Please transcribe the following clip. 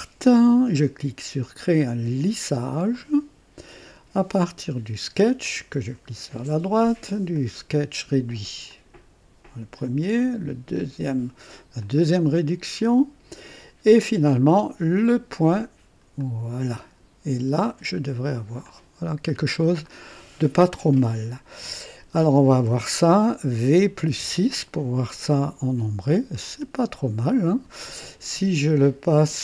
Je clique sur créer un lissage. À partir du sketch, que je glisse vers la droite, du sketch réduit. Le premier, la deuxième réduction, et finalement le point, voilà. Et là, je devrais avoir quelque chose de pas trop mal. Alors on va voir ça, V plus 6 pour voir ça en nombré, c'est pas trop mal. Hein. Si je le passe